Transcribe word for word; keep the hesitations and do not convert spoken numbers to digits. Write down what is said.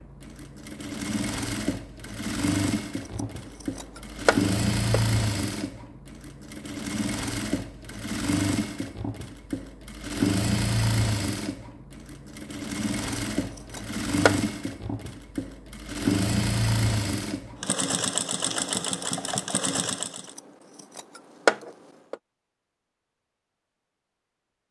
(no speech)